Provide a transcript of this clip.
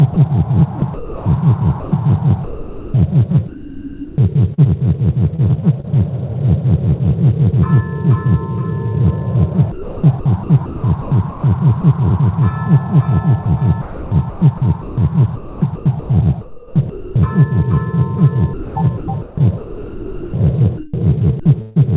(no speech)